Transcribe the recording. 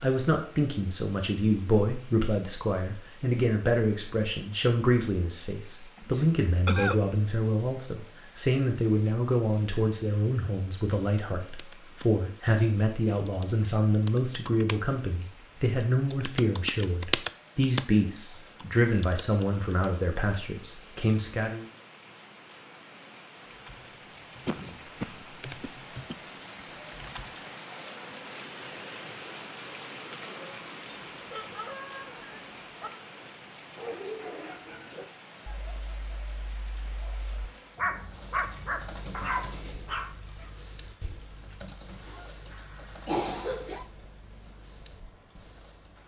"I was not thinking so much of you, boy," replied the squire, and again a better expression shone briefly in his face. The Lincoln men bade Robin farewell also, saying that they would now go on towards their own homes with a light heart, for, having met the outlaws and found them most agreeable company, they had no more fear of Sherwood. These beasts, driven by someone from out of their pastures, came scattering.